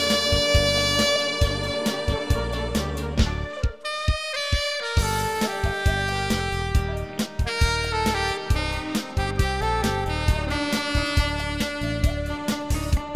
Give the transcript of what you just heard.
(no speech)